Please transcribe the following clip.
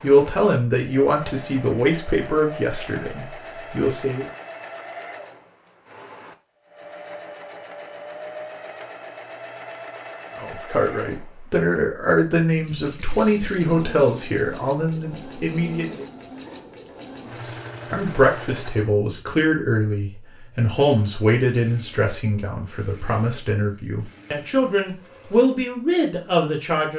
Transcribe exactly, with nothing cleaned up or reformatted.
You will tell him that you want to see the waste paper of yesterday. You will say, oh, Cartwright, there are the names of twenty-three hotels here, all in the immediate... Our breakfast table was cleared early, and Holmes waited in his dressing gown for the promised interview. And children will be rid of the charges